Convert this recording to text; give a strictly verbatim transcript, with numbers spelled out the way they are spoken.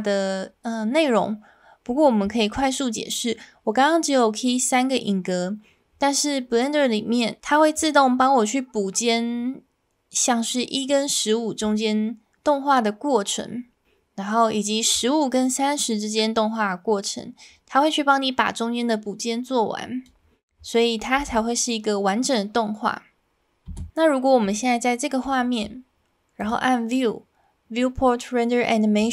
的呃内容，不过我们可以快速解释。我刚刚只有 key 三个影格，但是 Blender 里面它会自动帮我去补间像是一跟十五中间动画的过程，然后以及十五跟三十之间动画的过程，它会去帮你把中间的补间做完，所以它才会是一个完整的动画。那如果我们现在在这个画面，然后按 View Viewport Render Animation